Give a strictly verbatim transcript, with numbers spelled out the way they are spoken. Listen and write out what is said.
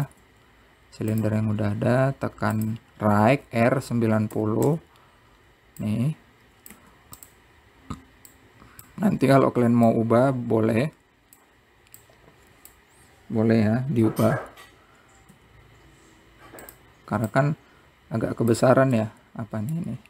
silinder yang udah ada, tekan right R sembilan puluh nih. Nanti kalau kalian mau ubah boleh boleh ya diubah, karena kan agak kebesaran ya apa nih ini.